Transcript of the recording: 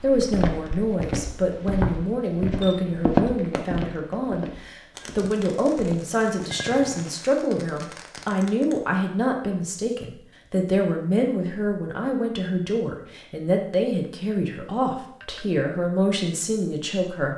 There was no more noise, but when in the morning we broke into her room and found her gone, the window opening, signs of distress and struggle around, I knew I had not been mistaken, that there were men with her when I went to her door, and that they had carried her off. Here, her emotions seeming to choke her,